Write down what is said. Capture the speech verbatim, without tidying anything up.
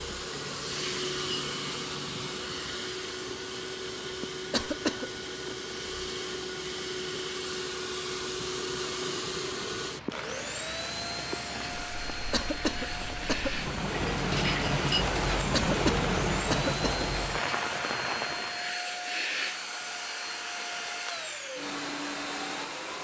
(no speech)